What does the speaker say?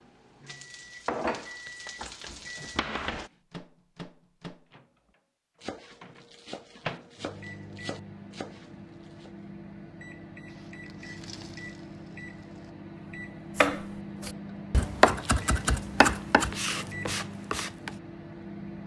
(no speech)